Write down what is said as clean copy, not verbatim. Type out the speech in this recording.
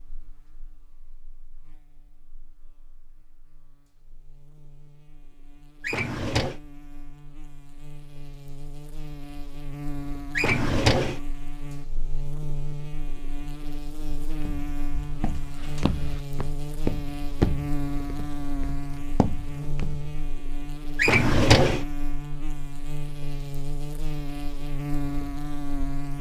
(no speech)